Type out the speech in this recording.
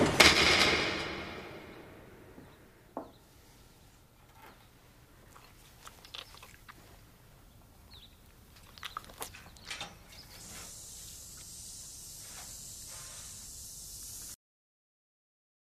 (no speech)